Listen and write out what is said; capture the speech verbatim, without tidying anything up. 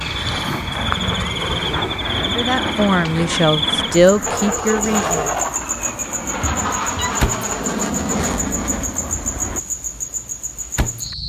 Under that form you shall still keep your reason.